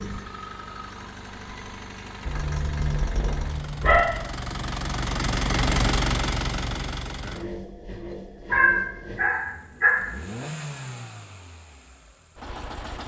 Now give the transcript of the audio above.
(no speech)